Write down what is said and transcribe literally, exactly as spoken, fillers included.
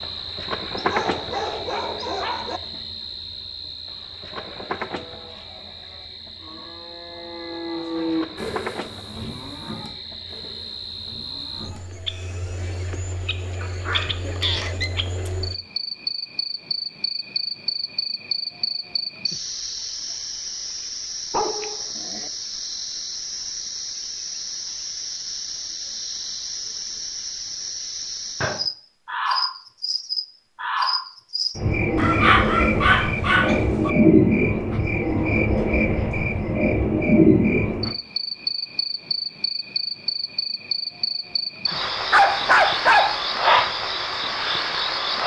(no speech)